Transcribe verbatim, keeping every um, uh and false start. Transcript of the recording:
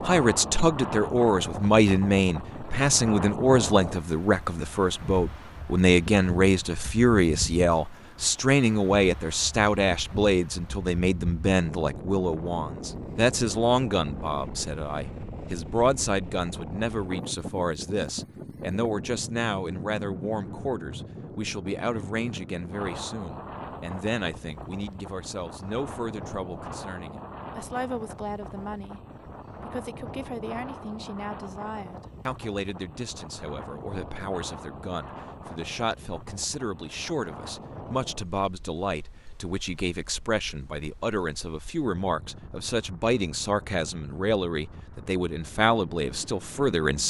Pirates tugged at their oars with might and main, passing within oar's length of the wreck of the first boat, when they again raised a furious yell, straining away at their stout ash blades until they made them bend like willow wands. "That's his long gun, Bob," said I. "His broadside guns would never reach so far as this, and though we're just now in rather warm quarters, we shall be out of range again very soon. And then, I think, we need give ourselves no further trouble concerning it." Maslova was glad of the money, because it could give her the only thing she now desired. Calculated their distance, however, or the powers of their gun, for the shot fell considerably short of us, much to Bob's delight, to which he gave expression by the utterance of a few remarks of such biting sarcasm and raillery that they would infallibly have still further incensed